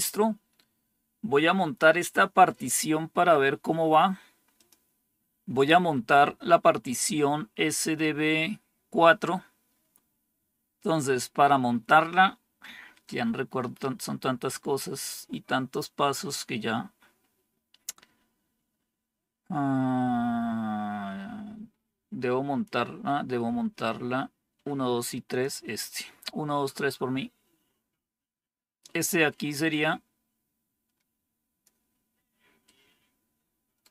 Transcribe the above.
Voy a montar esta partición para ver cómo va. Voy a montar la partición SDB4. Entonces, para montarla, ya no recuerdo, son tantas cosas y tantos pasos que ya... debo montarla 1, 2 y 3, 1, 2, 3 por mí. Este de aquí sería